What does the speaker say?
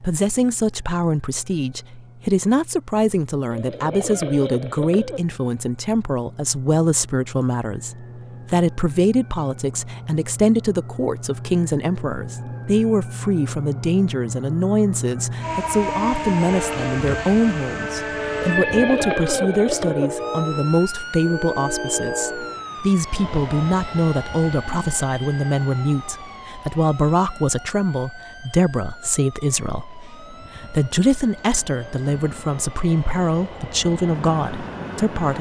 Possessing such power and prestige, it is not surprising to learn that abbesses wielded great influence in temporal as well as spiritual matters, that it pervaded politics and extended to the courts of kings and emperors. They were free from the dangers and annoyances that so often menaced them in their own homes, and were able to pursue their studies under the most favorable auspices. These people do not know that Huldah prophesied when the men were mute, that while Barak was a-tremble, Deborah saved Israel. That Judith and Esther delivered from supreme peril the children of God. Their part